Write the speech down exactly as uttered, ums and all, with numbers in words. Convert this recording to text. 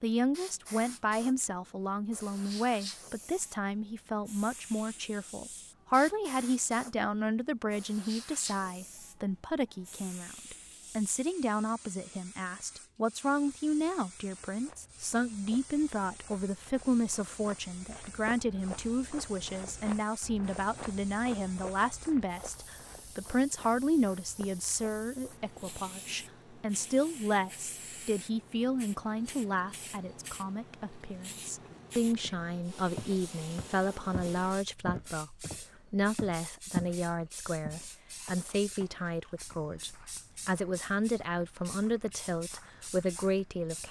The youngest went by himself along his lonely way, but this time he felt much more cheerful. Hardly had he sat down under the bridge and heaved a sigh, than Puddocky came round, and sitting down opposite him, asked, "What's wrong with you now, dear prince?" Sunk deep in thought over the fickleness of fortune that had granted him two of his wishes, and now seemed about to deny him the last and best, the prince hardly noticed the absurd equipage, and still less did he feel inclined to laugh at its comic appearance. The sunshine of evening fell upon a large flat rock, not less than a yard square, and safely tied with cord, as it was handed out from under the tilt with a great deal of care.